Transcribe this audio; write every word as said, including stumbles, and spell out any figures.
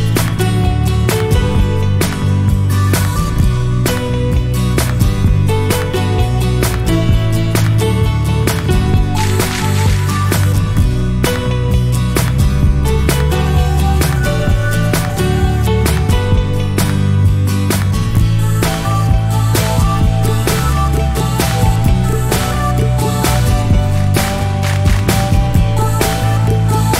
(no speech)